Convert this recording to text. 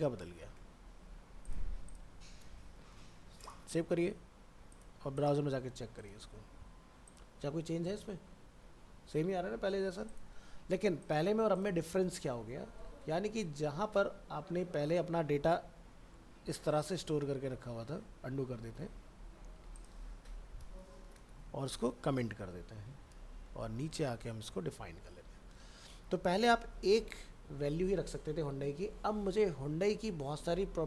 क्या बदल गया? सेव करिए और ब्राउज़र में जाके चेक करिए इसको, क्या कोई चेंज है इसमें? सेम ही आ रहा है ना पहले जैसा, लेकिन पहले में और अब में डिफरेंस क्या हो गया? यानी कि जहाँ पर आपने पहले अपना डेटा इस तरह से स्टोर करके रखा हुआ था, अंडू कर देते हैं और इसको कमेंट कर देते हैं और नीचे आके हम इसको डिफाइन कर लेते हैं। तो पहले आप एक वैल्यू ही रख सकते थे हुंडई की, अब मुझे हुंडई की बहुत सारी